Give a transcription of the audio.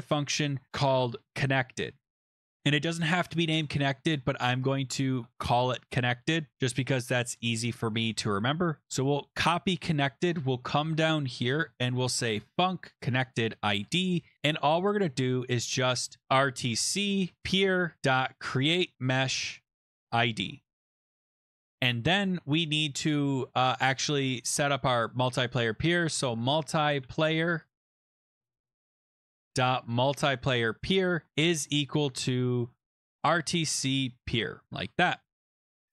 function called connected. And it doesn't have to be named connected, but I'm going to call it connected just because that's easy for me to remember. So we'll copy connected. We'll come down here and we'll say func connected ID. And all we're going to do is just RTC peer.create mesh ID. And then we need to actually set up our multiplayer peer. So multiplayer peer is equal to RTC peer, like that.